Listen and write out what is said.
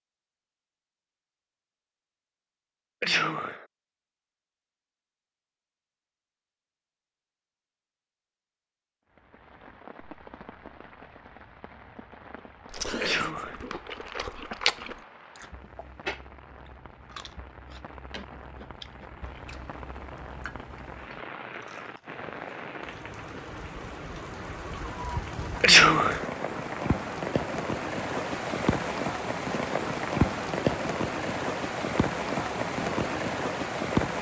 Aduh.